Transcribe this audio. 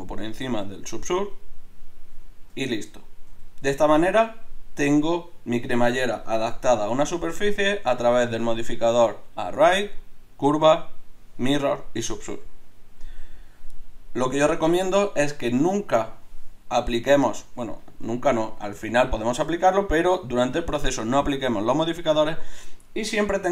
por encima del subsur y listo. De esta manera tengo mi cremallera adaptada a una superficie a través del modificador Array, curva, mirror y subsur. Lo que yo recomiendo es que nunca apliquemos, bueno, nunca no, al final podemos aplicarlo, pero durante el proceso no apliquemos los modificadores y siempre